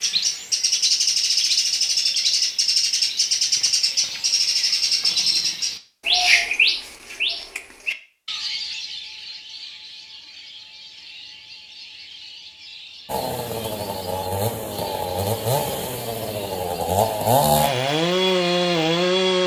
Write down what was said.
(no speech)